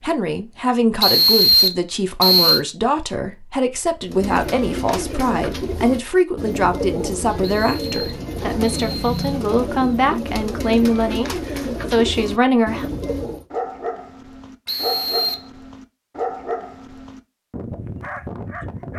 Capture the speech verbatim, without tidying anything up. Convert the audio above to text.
Henry, having caught a glimpse of the chief armorer's daughter, had accepted without any false pride, and had frequently dropped in to supper thereafter. That Mister Fulton will come back and claim the money, so she's running her...